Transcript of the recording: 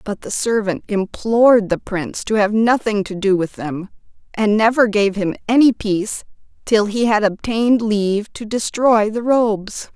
But the servant implored the prince to have nothing to do with them, and never gave him any peace till he had obtained leave to destroy the robes.